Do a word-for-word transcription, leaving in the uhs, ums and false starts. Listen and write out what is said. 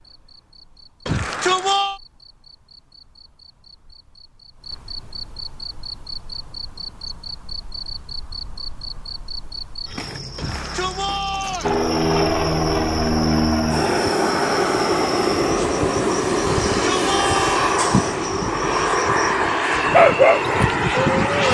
Come on! Come on! Come on!